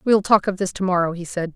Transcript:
"We'll talk of this tomorrow," he said.